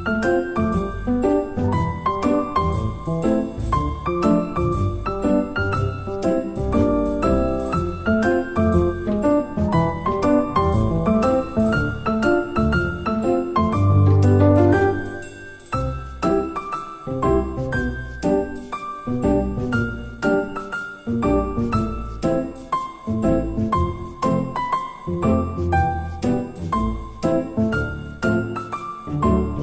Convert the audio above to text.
(no speech)